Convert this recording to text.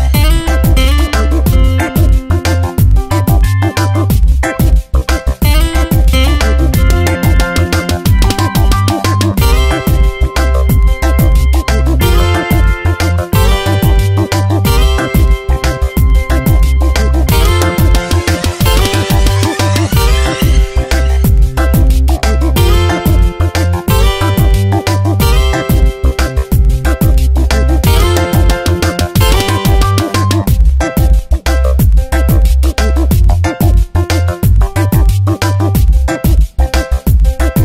(no speech)